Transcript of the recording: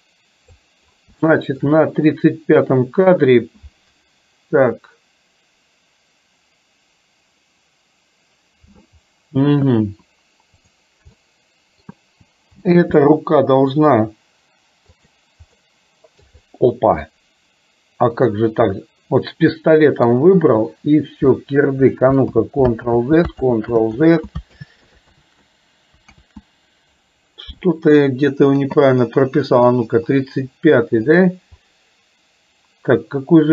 Значит, на 35-м кадре, так, эта рука должна, опа, а как же так, вот с пистолетом выбрал и все, кирдык, а ну-ка, Ctrl-Z, Ctrl-Z. Что-то я где-то его неправильно прописал. А ну-ка, 35-й, да? Так, какой же